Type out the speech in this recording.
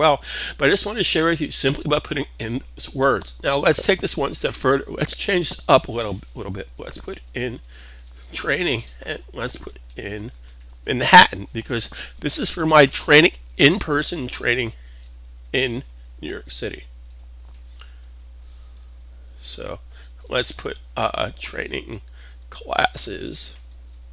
well, but I just want to share with you simply by putting in words. Now let's take this one step further. Let's change this up a little bit. Let's put in training, and let's put in Manhattan, because this is for my training, in-person training in New York City. So let's put training classes